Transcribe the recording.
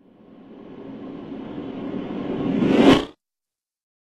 (no speech)